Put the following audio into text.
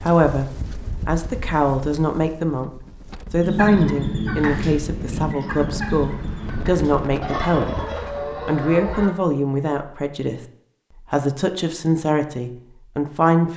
However, as the cowl does not make the monk, so the binding, in the case of the Savile Club score, does not make the poet, and we open the volume without prejudice, has a touch of sincerity and fine